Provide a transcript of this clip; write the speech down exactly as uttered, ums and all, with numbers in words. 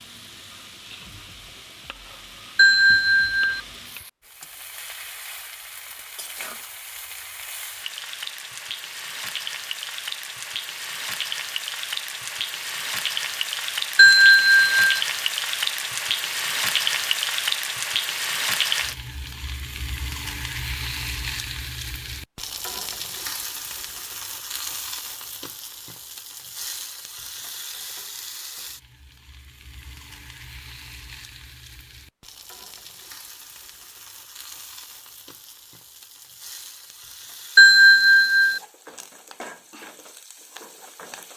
(no speech)